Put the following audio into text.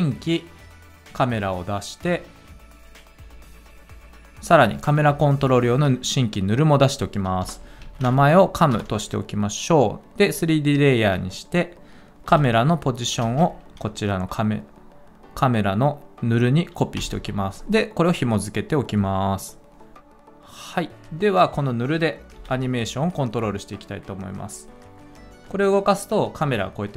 近畿カメラを出して、さらにカメラコントロール用の新規ヌルも出しておきます。名前をカムとしておきましょう。で、3D レイヤーにして、カメラのポジションをこちらのカメラのヌルにコピーしておきます。で、これを紐付けておきます。はい。では、このヌルでアニメーションをコントロールしていきたいと思います。これを動かすとカメラがこうやって